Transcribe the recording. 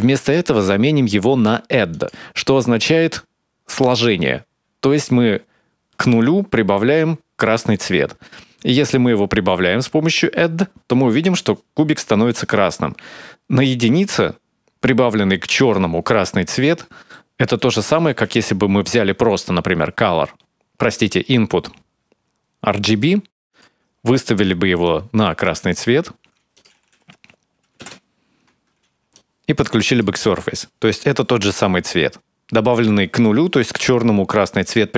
Вместо этого заменим его на add, что означает сложение. То есть мы к нулю прибавляем красный цвет. И если мы его прибавляем с помощью add, то мы увидим, что кубик становится красным. На единице прибавленный к черному красный цвет — это то же самое, как если бы мы взяли просто, например, input RGB, выставили бы его на красный цвет и подключили бы к Surface. То есть это тот же самый цвет. Добавленный к нулю, то есть к черному красный цвет